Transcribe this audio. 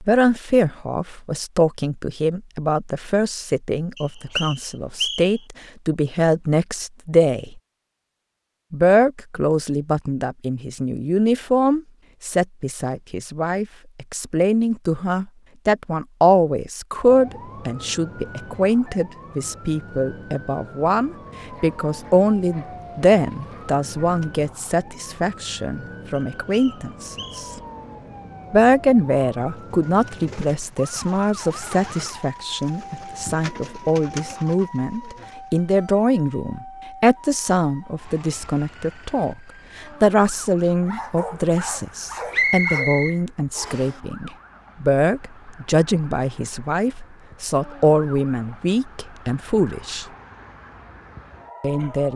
Baron Virchow was talking to him about the first sitting of the Council of State to be held next day. Berg, closely buttoned up in his new uniform, sat beside his wife, explaining to her that one always could and should be acquainted with people above one, because only then does one get satisfaction from acquaintances. Berg and Vera could not repress their smiles of satisfaction at the sight of all this movement in their drawing room, at the sound of the disconnected talk, the rustling of dresses, and the bowing and scraping. Berg, judging by his wife, thought all women weak and foolish. In their